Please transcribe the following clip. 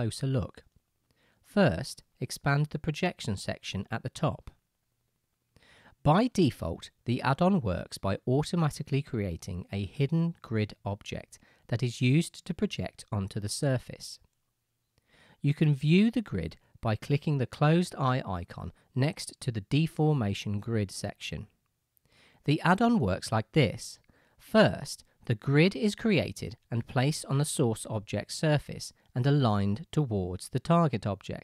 closer look. First, expand the projection section at the top. By default, the add-on works by automatically creating a hidden grid object that is used to project onto the surface. You can view the grid by clicking the closed eye icon next to the deformation grid section. The add-on works like this. First, the grid is created and placed on the source object's surface and aligned towards the target object.